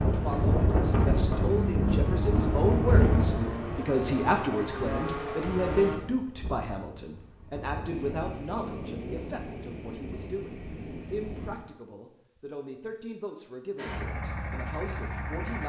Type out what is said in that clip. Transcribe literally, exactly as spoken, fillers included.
Follow was best told in Jefferson's own words, because he afterwards claimed that he had been duped by Hamilton and acted without knowledge of the effect of what he was doing. Impracticable that only thirteen votes were given to it in a House of forty-nine.